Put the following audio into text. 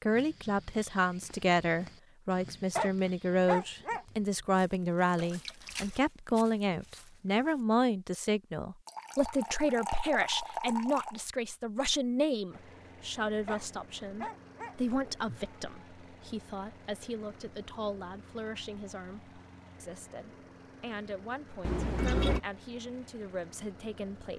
Gurley clapped his hands together, writes Mr. Minnigerode in describing the rally, and kept calling out, "Never mind the signal." "Let the traitor perish and not disgrace the Russian name," shouted Rostopchin. They want a victim, he thought as he looked at the tall lad flourishing his arm. Existed. And at one point, permanent adhesion to the ribs had taken place.